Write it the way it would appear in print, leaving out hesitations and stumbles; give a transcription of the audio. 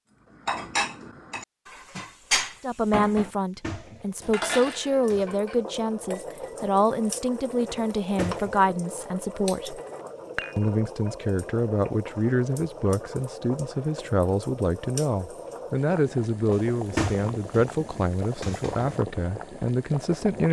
Up a manly front, and spoke so cheerily of their good chances that all instinctively turned to him for guidance and support. Livingstone's character about which readers of his books and students of his travels would like to know, and that is his ability to withstand the dreadful climate of Central Africa and the consistent